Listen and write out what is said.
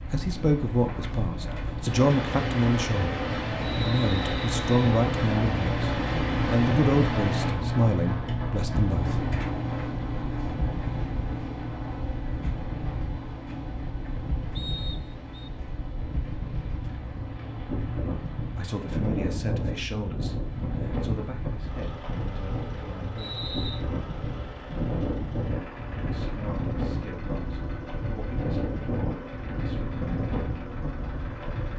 As he spoke of what was past, Sir John clapped him on the shoulder, and held his strong right hand in his, and the good old priest, smiling, blessed them both. I saw the familiar set of his shoulders, saw the back of his head and turned to the flying beard. He smiled his skill once, walking his foot forward, disregarding the